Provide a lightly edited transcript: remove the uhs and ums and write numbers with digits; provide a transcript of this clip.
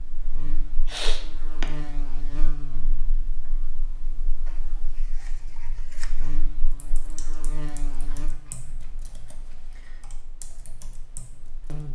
(no speech)